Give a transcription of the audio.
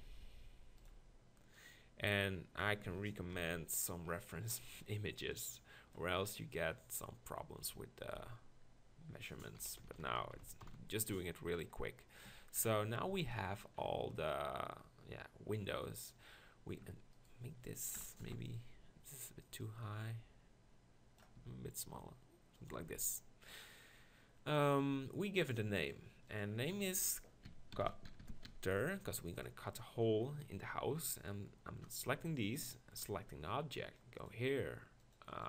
And I can recommend some reference images, or else you get some problems with the measurements. But now it's just doing it really quick. So now we have all the windows. We make this, maybe this is a bit too high, a bit smaller, something like this. We give it a name, and name is cutter, because we're gonna cut a hole in the house. And I'm selecting these, selecting the object, go here,